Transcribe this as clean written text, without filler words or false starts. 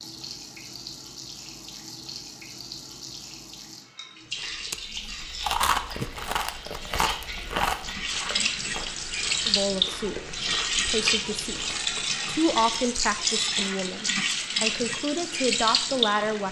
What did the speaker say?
Bowl of soup. Tasted deceit. Too often practiced in women, and concluded to adopt the latter